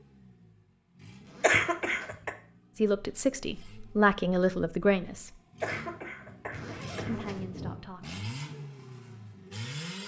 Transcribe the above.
He looked at 60, lacking a little of the grayness. The companion stopped talking.